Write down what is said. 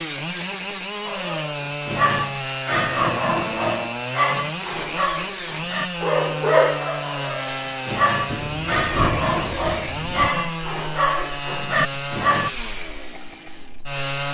(no speech)